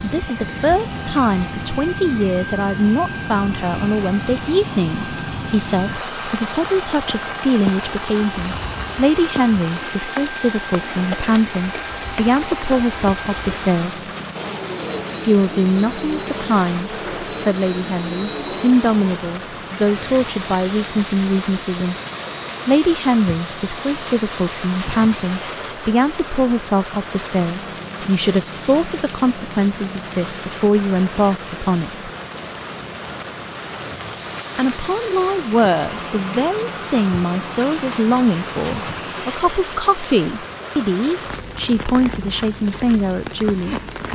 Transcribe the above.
This is the first time for 20 years that I have not found her on a Wednesday evening, he said, with a sudden touch of feeling which became him. Lady Henry, with great difficulty and panting, began to pull herself up the stairs. "You will do nothing of the kind," said Lady Henry, indomitable, though tortured by weakness and rheumatism. Lady Henry, with great difficulty and panting, began to pull herself up the stairs. "You should have thought of the consequences of this before you embarked upon it." "And upon my word, the very thing my soul was longing for, a cup of coffee." "Lady," she pointed a shaking finger at Julie,